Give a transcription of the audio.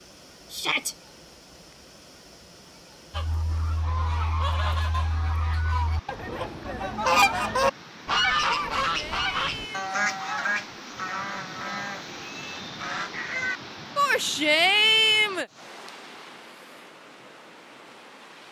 Shit! For shame!